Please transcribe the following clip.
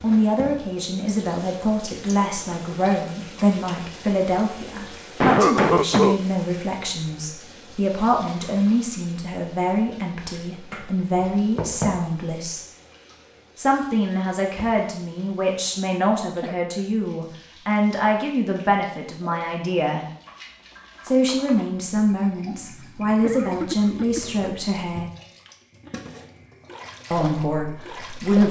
On the other occasion, Isabel had thought it less like Rome than like Philadelphia, but today she made no reflections. The apartment only seemed to her very empty and very soundless. "Something has occurred to me which may not have occurred to you, and I give you the benefit of my idea." So she remained some moments, while Isabel gently stroked her hair. "Encore. We have